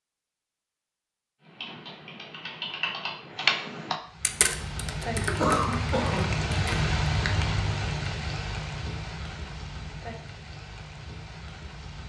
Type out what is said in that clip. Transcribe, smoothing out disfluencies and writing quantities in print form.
(no speech)